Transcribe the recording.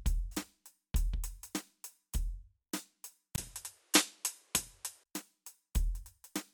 (no speech)